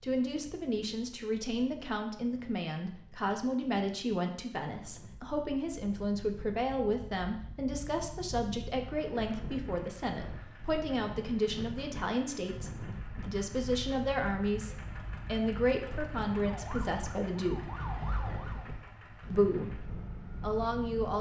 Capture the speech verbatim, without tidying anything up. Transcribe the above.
To induce the Venetians to retain the count in the command, Cosmo de' Medici went to Venice, hoping his influence would prevail with them, and discussed the subject at great length before the Senate, pointing out the condition of the Italian states, the disposition of their armies, and the great preponderance possessed by the duke. Boo. Along you all